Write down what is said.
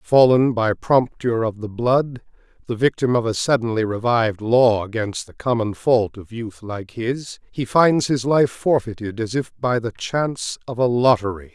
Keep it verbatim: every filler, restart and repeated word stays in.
fallen by prompture of the blood, the victim of a suddenly revived law against the common fault of youth like his, he finds his life forfeited as if by the chance of a lottery.